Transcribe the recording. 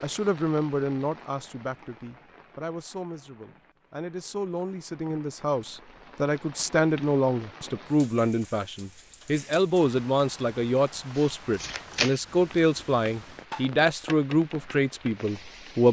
I should have remembered and not asked you back to tea, but I was so miserable, and it is so lonely sitting in this house that I could stand it no longer. To prove London fashion. His elbows advanced like a yacht's bowsprit, and his coat tails flying, he dashed through a group of tradespeople who were